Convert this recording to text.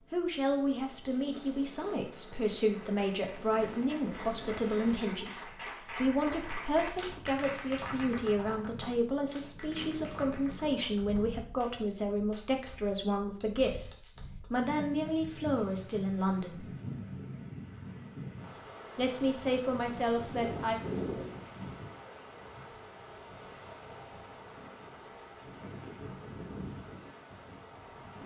Who shall we have to meet you besides? Pursued the Major, brightening with hospitable intentions. We want a perfect galaxy of beauty around the table as a species of compensation when we have got Miserrimus Dexter as one of the guests. Madame Mirlifleur is still in London. Let me say for myself that